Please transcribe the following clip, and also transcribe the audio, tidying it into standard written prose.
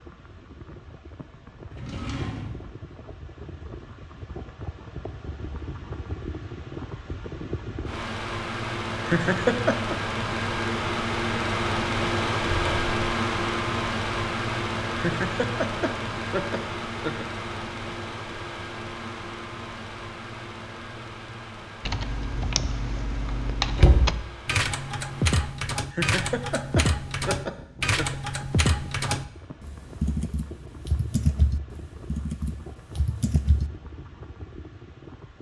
(no speech)